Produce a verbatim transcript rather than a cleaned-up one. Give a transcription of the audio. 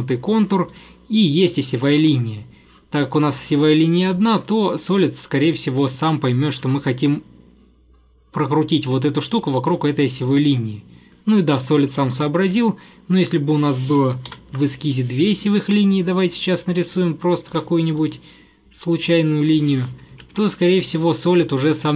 контур и есть осевая линия. Так как у нас осевая линия одна, то Solid, скорее всего, сам поймет, что мы хотим прокрутить вот эту штуку вокруг этой осевой линии. Ну и да, Solid сам сообразил, но если бы у нас было в эскизе две осевых линии, давайте сейчас нарисуем просто какую-нибудь случайную линию, то, скорее всего, Solid уже сам